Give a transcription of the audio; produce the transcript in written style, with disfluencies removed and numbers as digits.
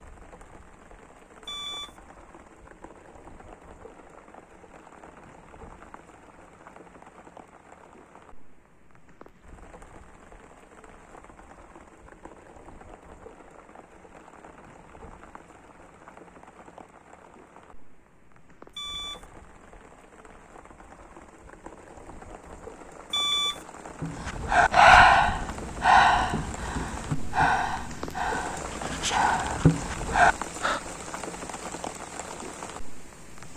(no speech)